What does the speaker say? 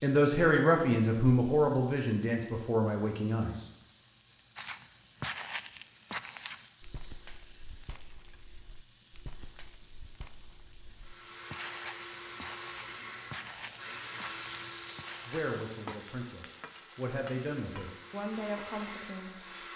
and those hairy ruffians of whom a horrible vision danced before my waking eyes. Where was the little princess? What had they done with her? One day of comforting,